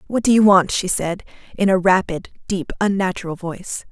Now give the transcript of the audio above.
"What do you want?" she said, in a rapid, deep, unnatural voice.